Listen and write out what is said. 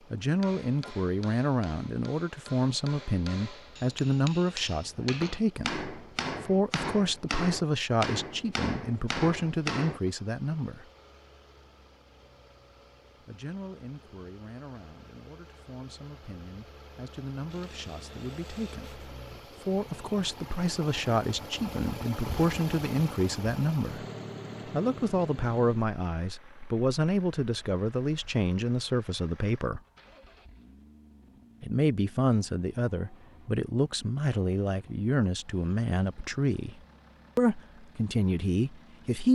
A general inquiry ran around in order to form some opinion as to the number of shots that would be taken. For, of course, the price of a shot is cheapened in proportion to the increase of that number. A general inquiry ran around in order to form some opinion as to the number of shots that would be taken. For, of course, the price of a shot is cheapened in proportion to the increase of that number. I looked with all the power of my eyes, but was unable to discover the least change in the surface of the paper. "It may be fun," said the other, "but it looks mightily like Uranus to a man up a tree." "Continued he, "if he